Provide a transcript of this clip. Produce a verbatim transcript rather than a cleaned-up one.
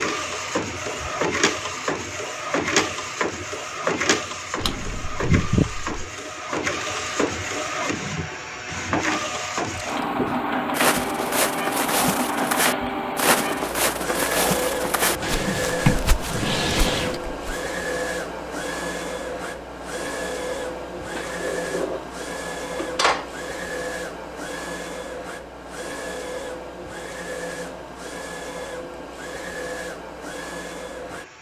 (no speech)